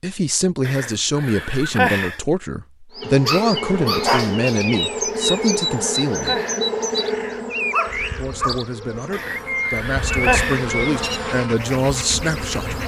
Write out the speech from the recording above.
If he simply has to show me a patient under torture, then draw a curtain between men and me, something to conceal me. Once the word has been uttered, the master spring is released, and the jaws snap shut.